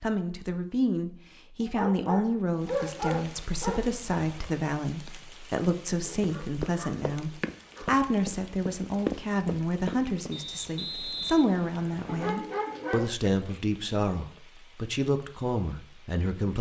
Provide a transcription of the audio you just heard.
Coming to the ravine, he found the only road was down its precipitous side to the valley, that looked so safe and pleasant now. Abner said there was an old cabin where the hunters used to sleep, somewhere around that way. With a stamp of deep sorrow, but she looked calmer, and her complexion